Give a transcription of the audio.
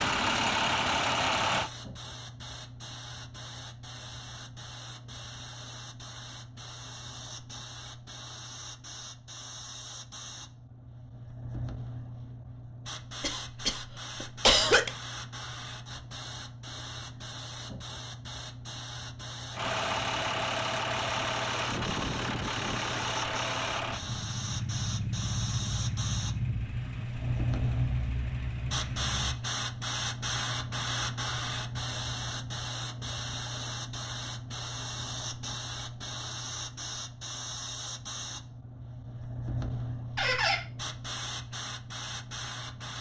(no speech)